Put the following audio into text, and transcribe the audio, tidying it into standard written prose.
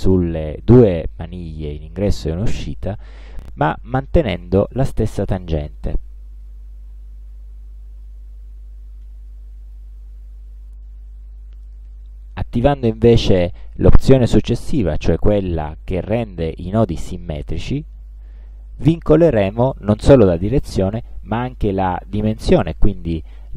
sulle due maniglie in ingresso e in uscita, ma mantenendo la stessa tangente. Attivando invece l'opzione successiva, cioè quella che rende i nodi simmetrici, vincoleremo non solo la direzione ma anche la dimensione, quindi